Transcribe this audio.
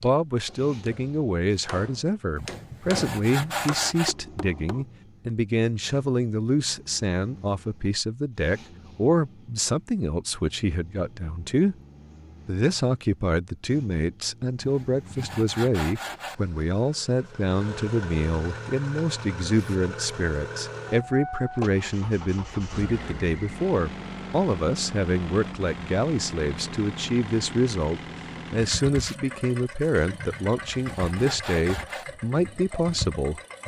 Bob was still digging away as hard as ever. Presently, he ceased digging and began shoveling the loose sand off a piece of the deck or something else which he had got down to. This occupied the two mates until breakfast was ready, when we all sat down to the meal in most exuberant spirits. Every preparation had been completed the day before, all of us having worked like galley slaves to achieve this result as soon as it became apparent that launching on this day might be possible.